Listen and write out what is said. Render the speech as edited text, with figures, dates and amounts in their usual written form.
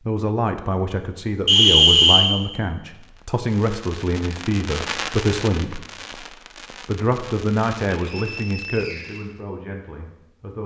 There was a light by which I could see that Leo was lying on the couch, tossing restlessly in his fever, but asleep. The draught of the night air was lifting his curtains to and fro gently, as though